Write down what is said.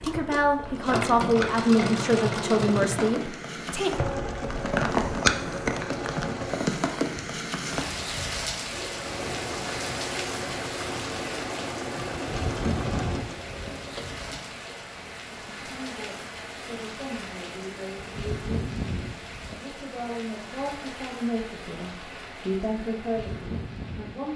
Tinkerbell, he called softly after making sure that the children were asleep. Take. You